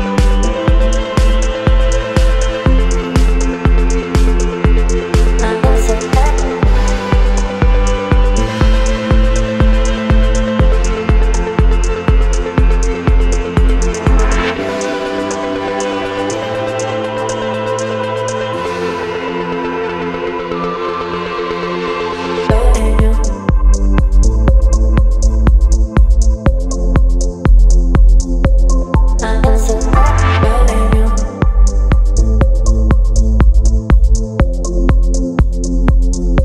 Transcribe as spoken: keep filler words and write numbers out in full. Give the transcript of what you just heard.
(no speech)